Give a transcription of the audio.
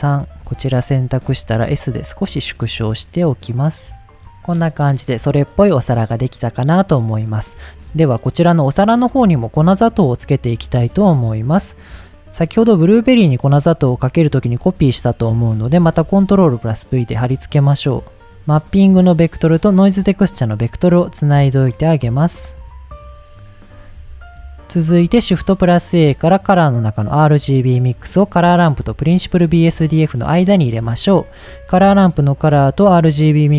3、こちら選択したら S で少し縮小しておきます。こんな感じでそれっぽいお皿ができたかなと思います。ではこちらのお皿の方にも粉砂糖をつけていきたいと思います。先ほどブルーベリーに粉砂糖をかけるときにコピーしたと思うので、またコントロールプラス V で貼り付けましょう。マッピングのベクトルとノイズテクスチャのベクトルをつないでおいてあげます。続いてシフトプラス A からカラーの中の RGB ミックスをカラーランプとプリンシプル BSDF の間に入れましょう。カラーランプのカラーと RGB ミックス